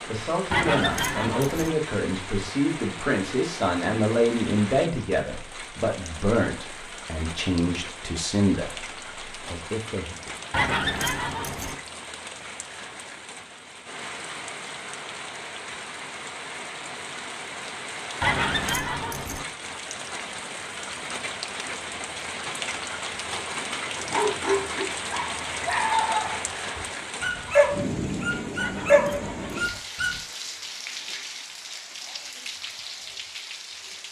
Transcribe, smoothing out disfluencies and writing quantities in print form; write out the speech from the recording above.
The Sultan Minna, on opening the curtains, perceived the prince, his son, and the lady in bed together, but burnt and changed to cinder, as if they had been.